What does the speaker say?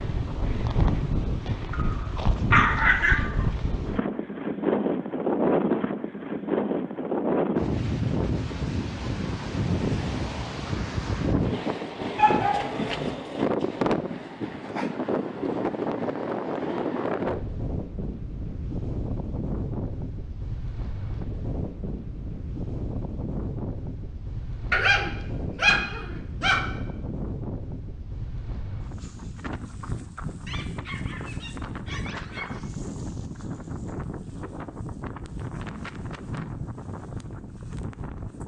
(no speech)